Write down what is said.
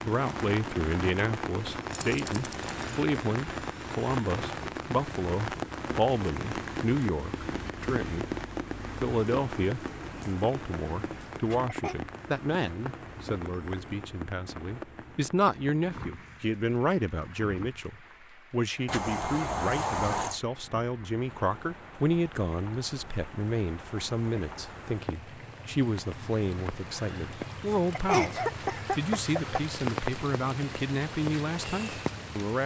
route lay through Indianapolis, Dayton, Cleveland, Columbus, Buffalo, Albany, New York, Trenton, Philadelphia, and Baltimore to Washington. "That man," said Lord Wisbeach impassively, "is not your nephew." He had been right about Jerry Mitchell. Was she to be proved right about the self-styled Jimmy Crocker? When he had gone, Mrs. Pett remained for some minutes, thinking. She was aflame with excitement. "We're old pals. Did you see the piece in the paper about him kidnapping me last time?"